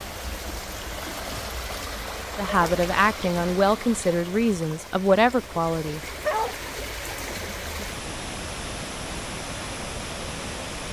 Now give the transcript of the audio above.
The habit of acting on well-considered reasons of whatever quality.